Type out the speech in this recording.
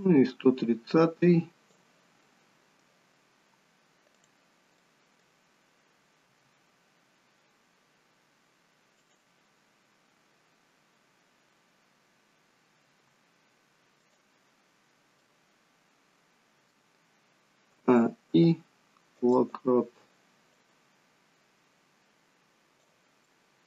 Ну и 130. И локрот.